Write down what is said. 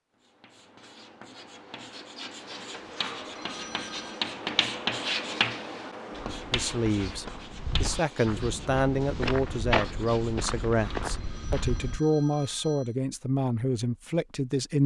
His sleeves. The seconds were standing at the water's edge, rolling cigarettes. To draw my sword against the man who has inflicted this